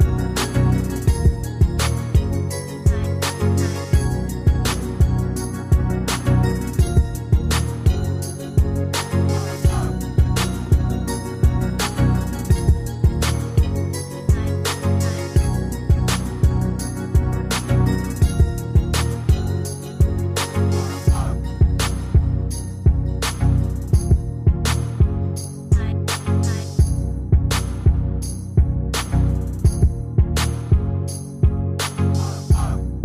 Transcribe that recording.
(no speech)